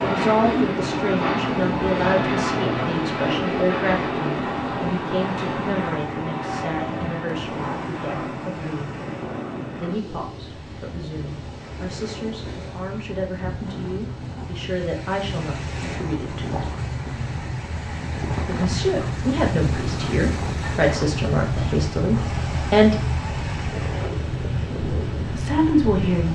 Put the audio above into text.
Resolved that the stranger should not be allowed to escape the expression of their gratitude, and he came to commemorate the next sad anniversary of the death of Louis. Then he paused, but resumed. My sisters, if harm should ever happen to you, be sure that I shall not contribute to it. But monsieur, we have no priest here, cried Sister Martha hastily, and Savins will hear you.